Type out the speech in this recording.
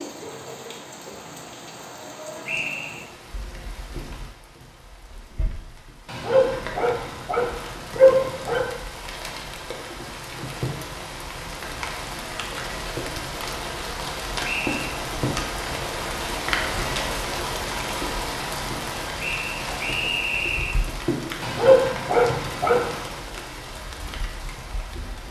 (no speech)